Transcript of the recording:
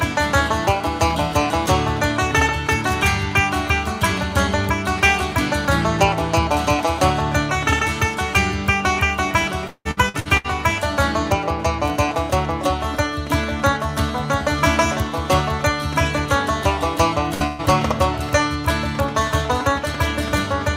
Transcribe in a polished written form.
(no speech)